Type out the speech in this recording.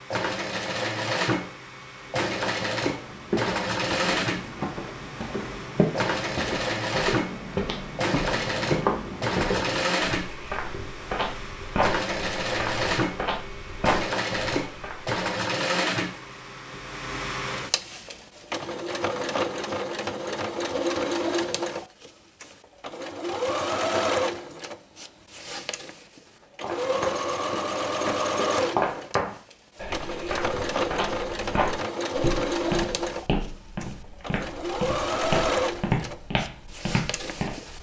(no speech)